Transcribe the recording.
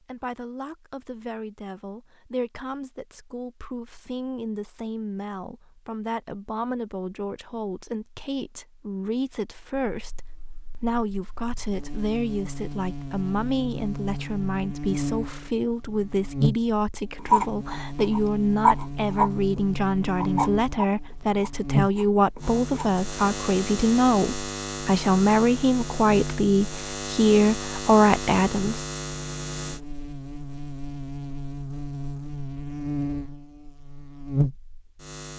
And by the luck of the very devil, there comes that school-proof thing in the same mail from that abominable George Holtz, and Kate reads it first. Now you've got it, there you sit like a mummy and let your mind be so filled with this idiotic drivel that you're not ever reading John Jarding's letter that is to tell you what both of us are crazy to know. I shall marry him quietly, here or at Adams.